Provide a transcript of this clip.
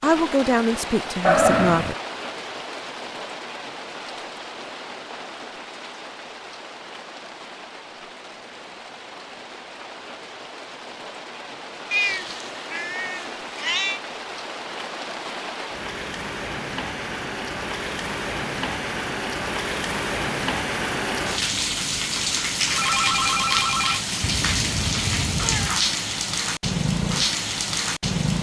"I will go down and speak to her," said Margaret.